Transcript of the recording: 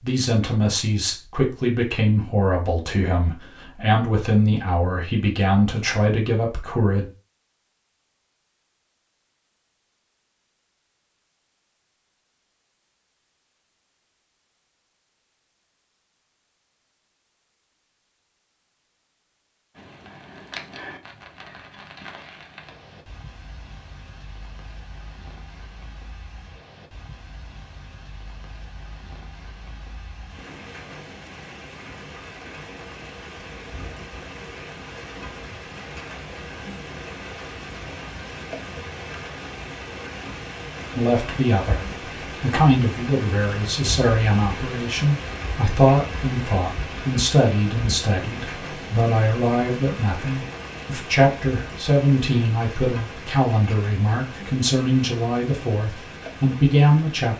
These intimacies quickly became horrible to him, and within the hour he began to try to give up courage. Left the other, a kind of literary Caesarean operation. I thought and thought, and studied, but I arrived at nothing. With chapter 17 I put a calendar remark concerning July the 4th, and began the chapter